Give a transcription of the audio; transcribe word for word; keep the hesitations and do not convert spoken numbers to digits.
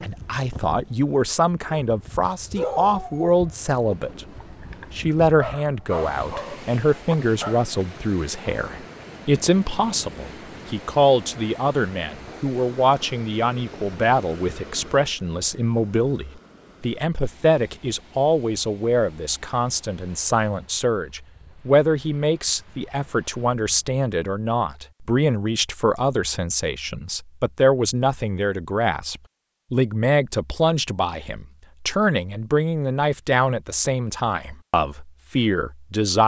and I thought you were some kind of frosty off-world celibate." She let her hand go out, and her fingers rustled through his hair. "It's impossible," he called to the other men, who were watching the unequal battle with expressionless immobility. The empathetic is always aware of this constant and silent surge, whether he makes the effort to understand it or not. Brion reached for other sensations, but there was nothing there to grasp. Ligmagta plunged by him, turning and bringing the knife down at the same time. Of fear, desire,